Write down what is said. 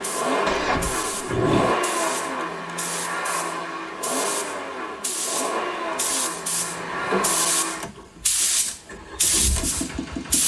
(no speech)